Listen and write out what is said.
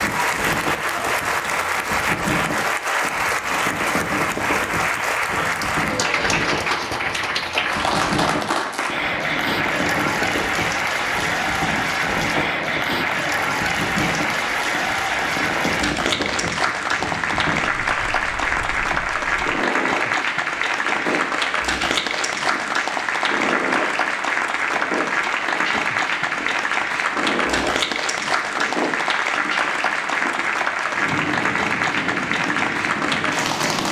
(no speech)